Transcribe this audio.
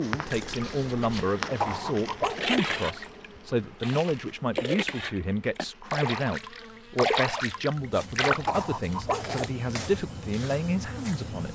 takes in all the lumber of every sort he comes across, so that the knowledge which might be useful to him gets crowded out, or at best is jumbled up with a lot of other things, so that he has a difficulty in laying his hands upon it.